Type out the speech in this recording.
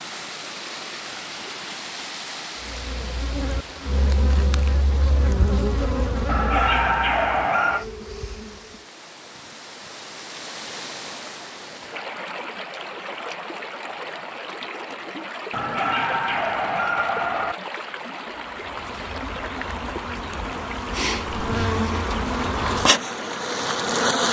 (no speech)